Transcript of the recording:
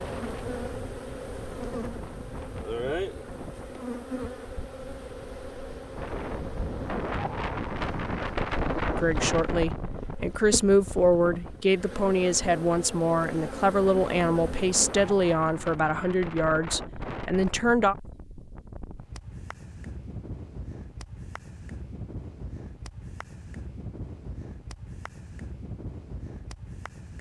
Alright. Griggs shortly, and Chris moved forward, gave the pony his head once more, and the clever little animal paced steadily on for about 100 yards, and then turned off.